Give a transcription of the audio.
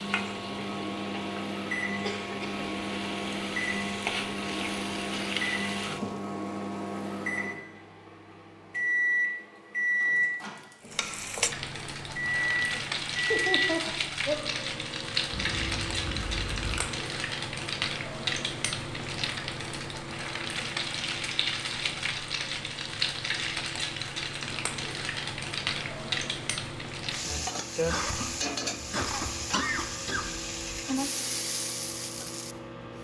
Ano?